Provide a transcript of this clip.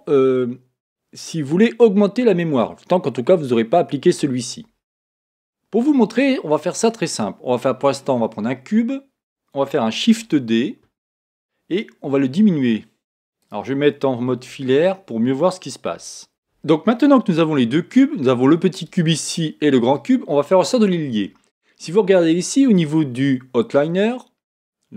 si vous voulez augmenter la mémoire, tant qu'en tout cas vous n'aurez pas appliqué celui-ci. Pour vous montrer, on va faire ça très simple. Pour l'instant, on va prendre un cube, on va faire un Shift D et on va le diminuer. Alors je vais mettre en mode filaire pour mieux voir ce qui se passe. Donc maintenant que nous avons les deux cubes, nous avons le petit cube ici et le grand cube, on va faire en sorte de les lier. Si vous regardez ici au niveau du outliner,